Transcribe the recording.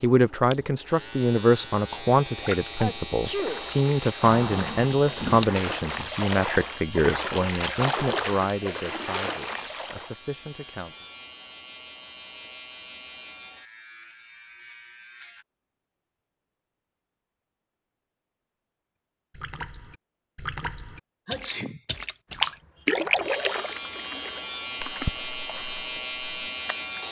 He would have tried to construct the universe on a quantitative principle, seeming to find in endless combinations of geometric figures or in the infinite variety of their sizes a sufficient account.